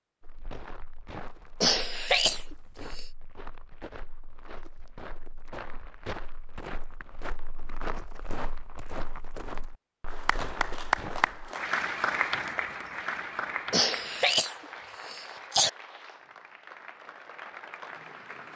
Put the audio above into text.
(no speech)